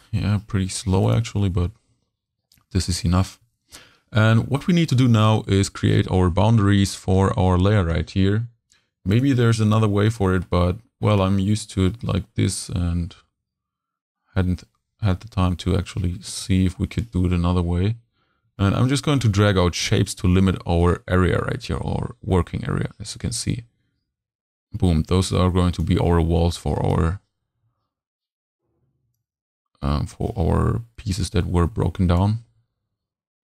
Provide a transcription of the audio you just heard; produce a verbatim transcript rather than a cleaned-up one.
Yeah, pretty slow actually, but this is enough. And what we need to do now is create our boundaries for our layer right here. Maybe there's another way for it, but well, I'm used to it like this and hadn't had the time to actually see if we could do it another way. And I'm just going to drag out shapes to limit our area right here, our working area, as you can see. Boom, those are going to be our walls for our um, for our pieces that were broken down.